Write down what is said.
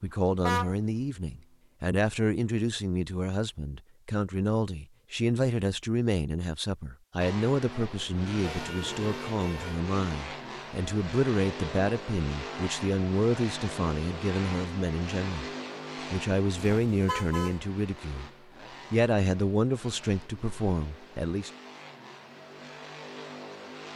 We called on her in the evening, and after introducing me to her husband, Count Rinaldi, she invited us to remain and have supper. I had no other purpose in view but to restore calm to her mind, and to obliterate the bad opinion which the unworthy Stefani had given her of men in general, which I was very near turning into ridicule. Yet I had the wonderful strength to perform, at least